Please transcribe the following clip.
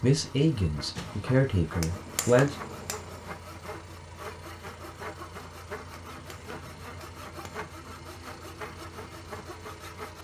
Miss Agins, the caretaker, went